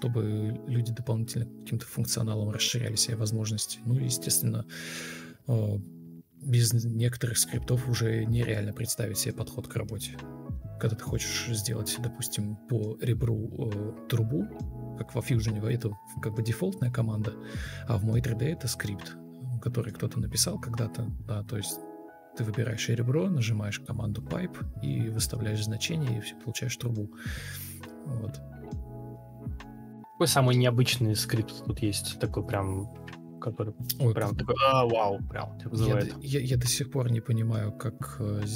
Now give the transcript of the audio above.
чтобы люди дополнительно каким-то функционалом расширяли свои возможности. Ну, естественно, без некоторых скриптов уже нереально представить себе подход к работе. Когда ты хочешь сделать, допустим, по ребру трубу, как во Fusion, это как бы дефолтная команда, а в мой 3D это скрипт, который кто-то написал когда-то, да, то есть ты выбираешь ребро, нажимаешь команду pipe и выставляешь значение, и все, получаешь трубу. Вот. Какой самый необычный скрипт тут есть? Такой прям, который прям такой, вау, прям вызывает. Я до сих пор не понимаю, как